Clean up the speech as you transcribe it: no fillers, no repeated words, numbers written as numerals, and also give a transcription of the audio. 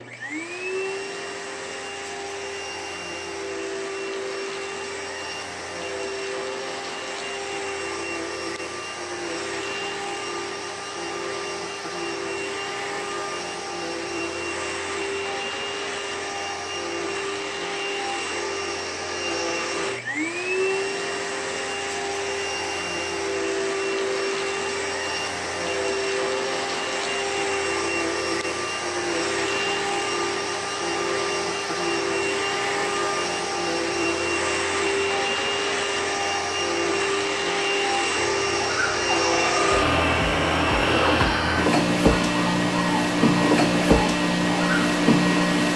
(no speech)